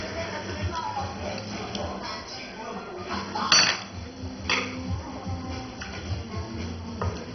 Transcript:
(no speech)